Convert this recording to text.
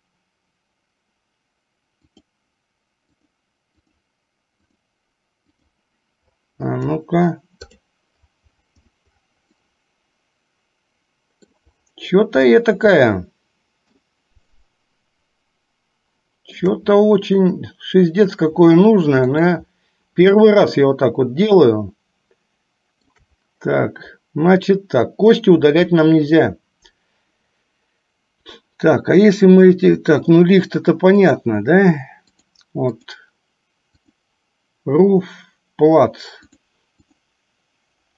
А ну-ка. Что-то этакое. Что-то очень шиздец какое нужное. Но первый раз я вот так вот делаю. Так, значит так. Кости удалять нам нельзя. Так, а если мы эти... Так, ну лифт это понятно, да? Вот. Roof плац.